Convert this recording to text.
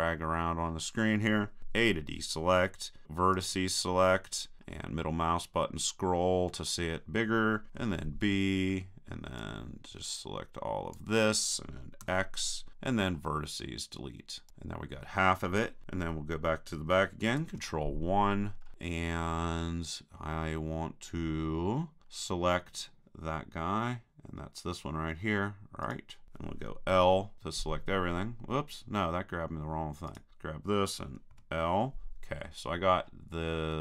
drag around on the screen here. A to deselect, vertices select, and middle mouse button scroll to see it bigger, and then B, and then just select all of this, and then X, and then vertices delete. And now we got half of it, and then we'll go back to the back again, Control 1, and I want to select that guy, and that's this one right here, right? And we'll go L to select everything. Whoops, no, that grabbed me the wrong thing. Grab this and L. Okay, so I got the